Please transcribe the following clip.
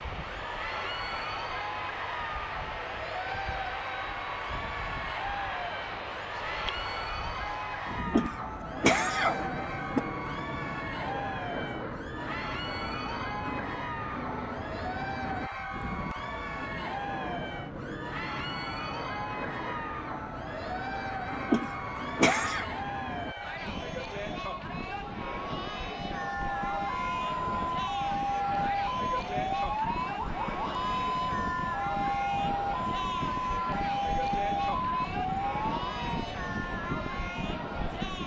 (no speech)